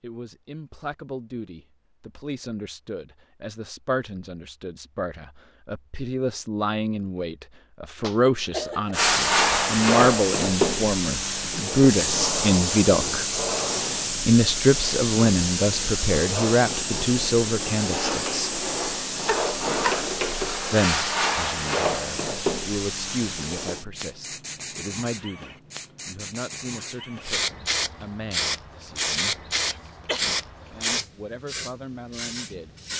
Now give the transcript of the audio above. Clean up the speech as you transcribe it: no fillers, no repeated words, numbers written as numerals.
It was implacable duty. The police understood, as the Spartans understood Sparta, a pitiless lying in wait, a ferocious honesty, a marble informer, Brutus in Vidocq. In the strips of linen thus prepared, he wrapped the 2 silver candlesticks. Then, you will excuse me if I persist. It is my duty. You have not seen a certain person, a man, this evening. And whatever Father Madeleine did,